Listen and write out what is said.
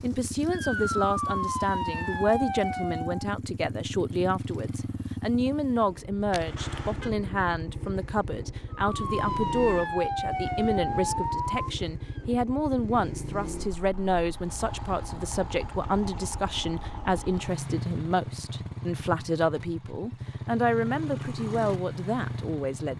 In pursuance of this last understanding, the worthy gentlemen went out together shortly afterwards, and Newman Noggs emerged, bottle in hand, from the cupboard, out of the upper door of which, at the imminent risk of detection, he had more than once thrust his red nose when such parts of the subject were under discussion as interested him most, and flattered other people, and I remember pretty well what that always led